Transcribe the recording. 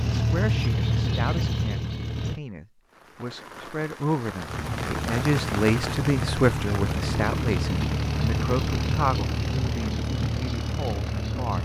square sheet as stout as can, painted, was spread over them, the edges laced to the swifter with the stout lacing, and the crook with toggle, leaving the pole and bar